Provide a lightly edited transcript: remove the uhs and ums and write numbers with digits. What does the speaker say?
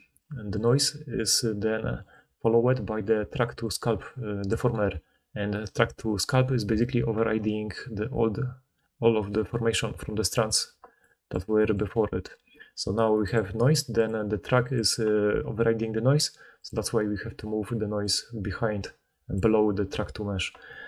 And the noise is then followed by the track to scalp deformer, and track to scalp is basically overriding all of the formation from the strands that were before it. So now we have noise, then the track is overriding the noise, so that's why we have to move the noise behind and below the track to mesh.